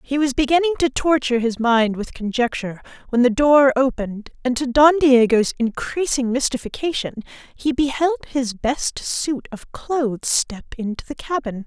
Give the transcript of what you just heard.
He was beginning to torture his mind with conjecture when the door opened, and to Don Diego's increasing mystification, he beheld his best suit of clothes step into the cabin.